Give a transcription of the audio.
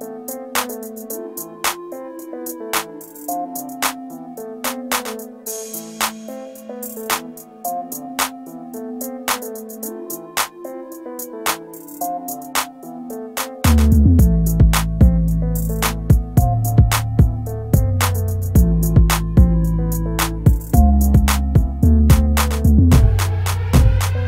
(no speech)